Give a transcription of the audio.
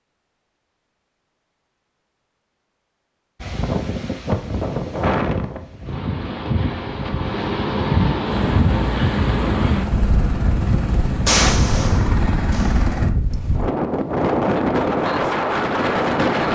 (no speech)